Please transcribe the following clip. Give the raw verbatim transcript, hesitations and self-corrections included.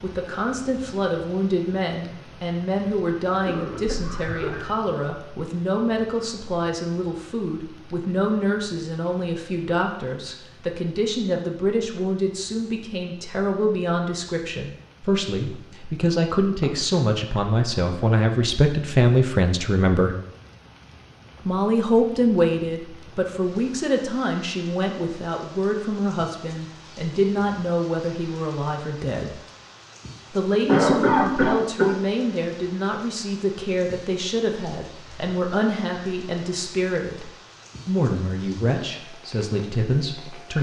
With the constant flood of wounded men, and men who were dying of dysentery and cholera, with no medical supplies and little food, with no nurses and only a few doctors, the condition of the British wounded soon became terrible beyond description. Firstly, because I couldn't take so much upon myself when I have respected family friends to remember. Molly hoped and waited, but for weeks at a time she went without word from her husband and did not know whether he were alive or dead. The ladies who were compelled to remain there did not receive the care that they should have had, and were unhappy and dispirited. "Mortimer, you wretch," says Lady Tippins,